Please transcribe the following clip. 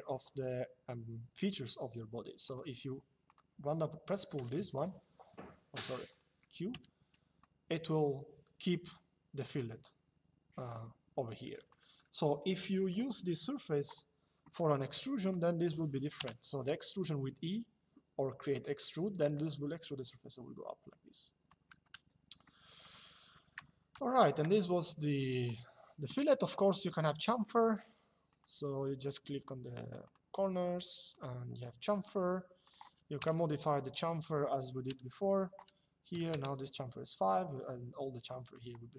of the features of your body. So if you run the press pull this one, Q, it will keep the fillet over here. So if you use this surface for an extrusion, then this will be different. So the extrusion with E or create extrude, then this will extrude the surface and will go up like this. All right, and this was the fillet. Of course, you can have chamfer. So you just click on the corners and you have chamfer. You can modify the chamfer as we did before. Here now this chamfer is 5 and all the chamfer here will be